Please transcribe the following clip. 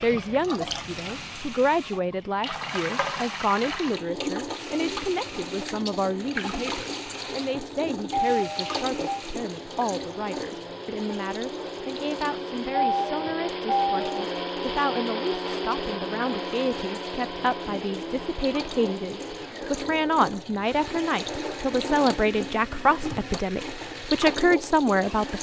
There's Young Mosquito, who graduated last year, has gone into literature, and is connected with some of our leading papers, and they say he carries the sharpest pen of all the writers in the matter, and gave out some very sonorous discourses, without in the least stopping the round of gaieties kept up by these dissipated katydids, which ran on night after night till the celebrated Jack Frost epidemic, which occurred somewhere about the